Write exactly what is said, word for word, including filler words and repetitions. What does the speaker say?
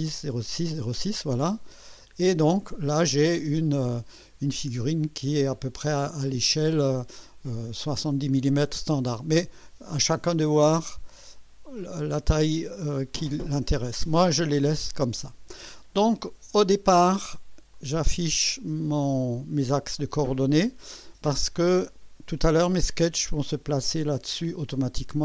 zéro six zéro six, voilà. Et donc là j'ai une, une figurine qui est à peu près à, à l'échelle euh, soixante-dix millimètres standard. Mais à chacun de voir la, la taille euh, qui l'intéresse. Moi je les laisse comme ça. Donc au départ j'affiche mes axes de coordonnées parce que tout à l'heure mes sketchs vont se placer là-dessus automatiquement.